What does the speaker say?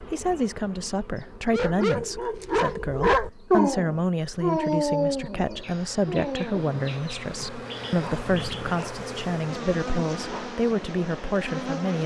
He says he's come to supper. Tripe and onions, said the girl, unceremoniously introducing Mr. Ketch and the subject to her wondering mistress. One of the first of Constance Channing's bitter pills, they were to be her portion for many